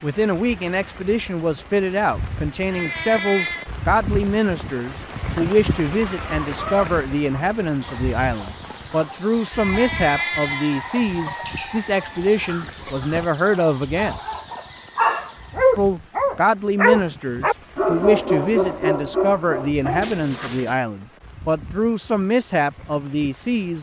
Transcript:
Within a week, an expedition was fitted out, containing several godly ministers who wished to visit and discover the inhabitants of the island. But through some mishap of the seas, this expedition was never heard of again. Several godly ministers who wished to visit and discover the inhabitants of the island. But through some mishap of the seas,